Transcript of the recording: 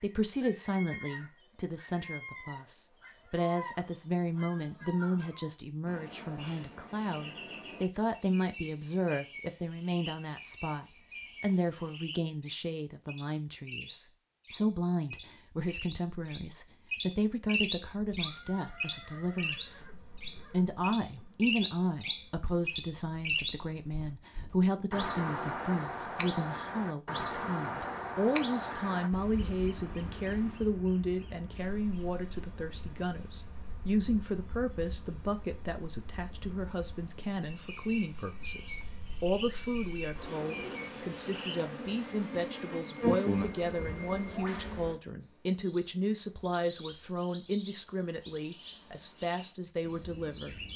They proceeded silently to the centre of the Place, but as at this very moment the moon had just emerged from behind a cloud, they thought they might be observed if they remained on that spot, and therefore regained the shade of the lime trees. So blind were his contemporaries that they regarded the cardinal's death as a deliverance. And I, even I, opposed the designs of the great man who held the destinies of France within the hollow of his hand. All this time Molly Hayes had been caring for the wounded and carrying water to the thirsty gunners, using for the purpose the bucket that was attached to her husband's cannon for cleaning purposes. All the food, we are told, consisted of beef and vegetables boiled together in one huge cauldron, into which new supplies were thrown indiscriminately as fast as they were delivered.